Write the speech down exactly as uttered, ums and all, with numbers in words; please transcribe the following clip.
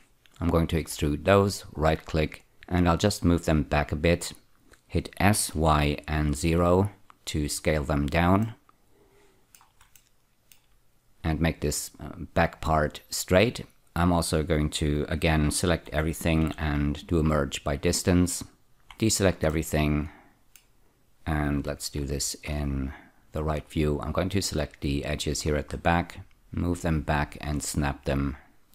I'm going to extrude those, right click, and I'll just move them back a bit. Hit S, Y, and zero to scale them down. And make this back part straight. I'm also going to again select everything and do a merge by distance. Deselect everything. And let's do this in the right view. I'm going to select the edges here at the back, move them back and snap them